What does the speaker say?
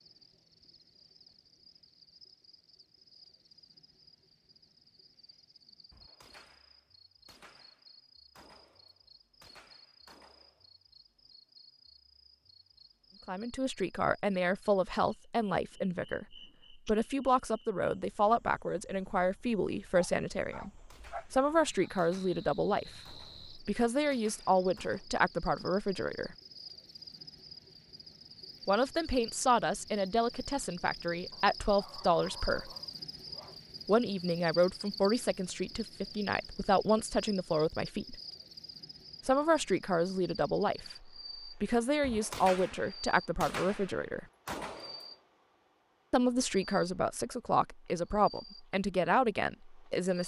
Climb into a streetcar, and they are full of health and life and vigor. But a few blocks up the road, they fall out backwards and inquire feebly for a sanitarium. Some of our streetcars lead a double life, because they are used all winter to act the part of a refrigerator. One of them paints sawdust in a delicatessen factory at $12 per. One evening, I rode from 42nd Street to 59th without once touching the floor with my feet. Some of our streetcars lead a double life, because they are used all winter to act the part of a refrigerator. Some of the streetcars about 6 o'clock is a problem, and to get out again is a